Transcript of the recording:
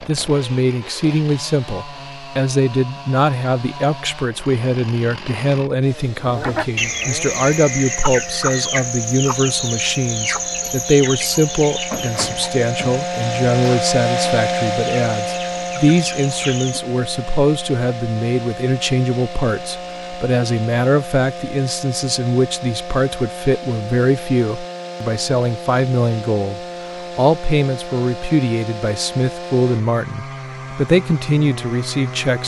This was made exceedingly simple, as they did not have the experts we had in New York to handle anything complicated. Mr. R.W. Pope says of the Universal machines that they were simple and substantial and generally satisfactory, but adds, these instruments were supposed to have been made with interchangeable parts, but as a matter of fact the instances in which these parts would fit were very few. By selling 5 million gold, all payments were repudiated by Smith, Gould, and Martin, but they continued to receive checks